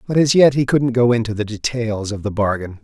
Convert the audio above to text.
but as yet he couldn't go into the details of the bargain.